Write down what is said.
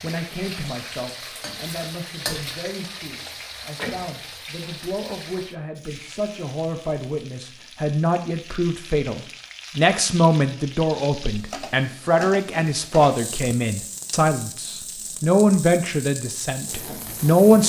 When I came to myself, and that must have been very true, I found that the blow of which I had been such a horrified witness had not yet proved fatal. Next moment the door opened, and Frederick and his father came in. Silence. No one ventured a dissent. No one